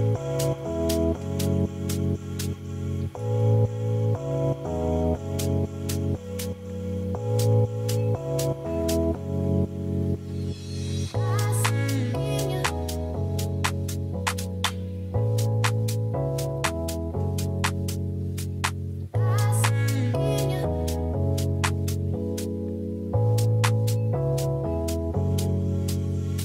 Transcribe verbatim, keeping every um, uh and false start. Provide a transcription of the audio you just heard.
(no speech)